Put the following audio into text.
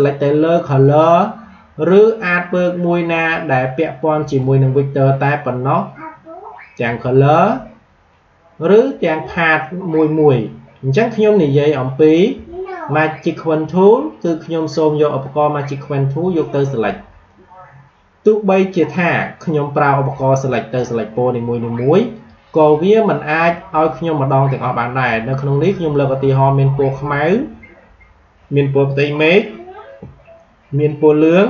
lại Taylor color rứ artwork mùi na để bẹ pon chỉ mùi nâng Victor tay phần nó chàng color rứ chàng hạt mùi chắc nhóm này dây ổng phí magic control từ nhóm xôm vô opco magic control vô tới select tụ bay chia thả nhóm prao opco select tới select po này mùi có vía mình ai oi nhóm mà đong thì ở bản này nó không lý nhóm lơ tí ho miền po máy miền po tây mấy miền po lướng